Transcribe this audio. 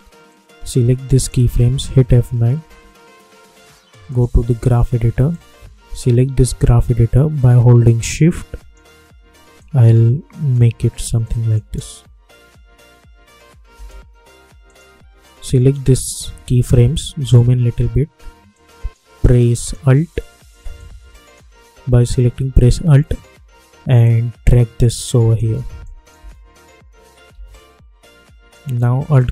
Select these keyframes, hit F9. Go to the graph editor. Select this graph editor by holding Shift. I'll make it something like this. Select this keyframes, zoom in little bit. Press Alt. By selecting press Alt and drag this over here. Now Alt